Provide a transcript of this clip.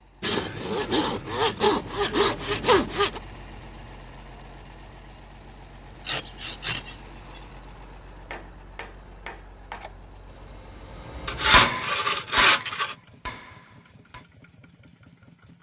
(no speech)